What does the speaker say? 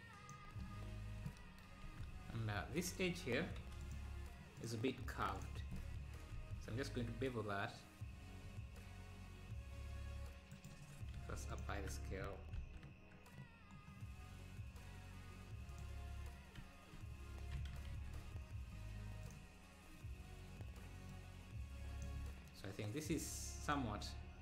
And this edge here is a bit curved, so I'm just going to bevel that. First apply the scale. So I think this is somewhat